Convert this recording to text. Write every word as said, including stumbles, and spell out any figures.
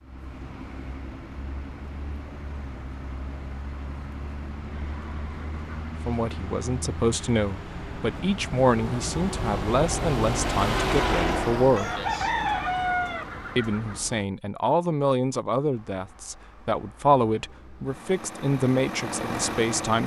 From what he wasn't supposed to know, but each morning he seemed to have less and less time to get ready for war. Ibn Hussein and all the millions of other deaths that would follow it were fixed in the matrix of the space-time